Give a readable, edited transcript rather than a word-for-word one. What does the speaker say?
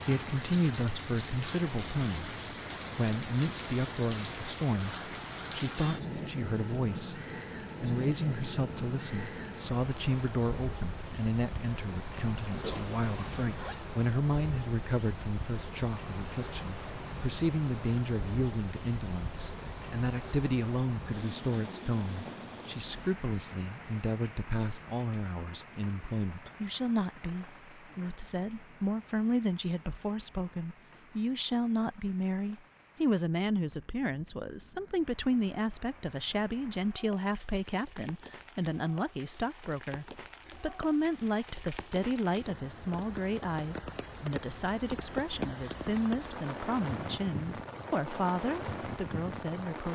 They had continued thus for a considerable time, when, amidst the uproar of the storm, she thought she heard a voice, and raising herself to listen, saw the chamber door open, and Annette enter with a countenance of wild affright. When her mind had recovered from the first shock of affliction, perceiving the danger of yielding to indolence, and that activity alone could restore its tone, she scrupulously endeavored to pass all her hours in employment. "You shall not be," Ruth said, more firmly than she had before spoken. "You shall not be, Mary." He was a man whose appearance was something between the aspect of a shabby, genteel half-pay captain and an unlucky stockbroker. But Clement liked the steady light of his small gray eyes and the decided expression of his thin lips and prominent chin. "Poor father," the girl said reproachfully.